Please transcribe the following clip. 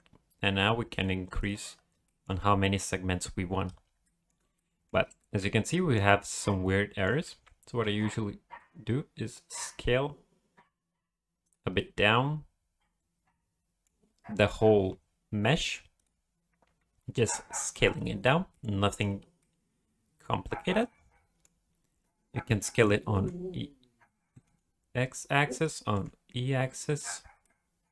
And now we can increase on how many segments we want. But as you can see, we have some weird errors. So what I usually do is scale a bit down the whole mesh, just scaling it down, nothing complicated. You can scale it on X-axis, on Y-axis,